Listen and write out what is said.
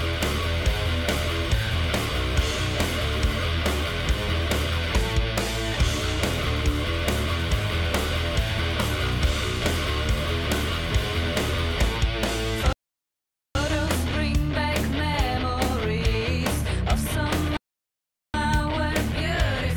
(no speech)